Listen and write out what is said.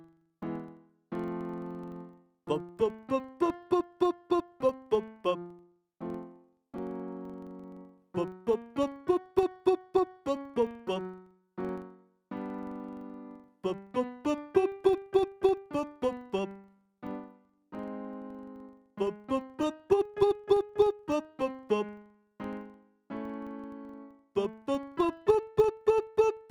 (no speech)